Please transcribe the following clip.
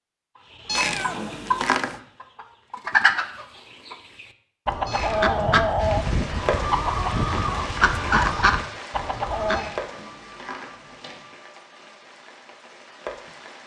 (no speech)